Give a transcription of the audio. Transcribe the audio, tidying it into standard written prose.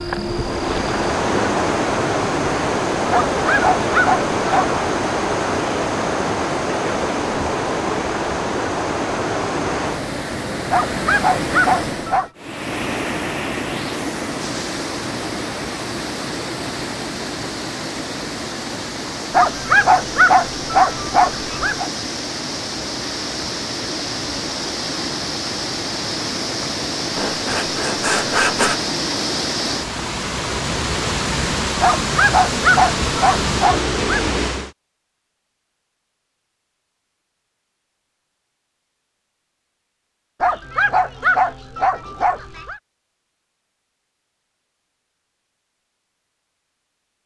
(no speech)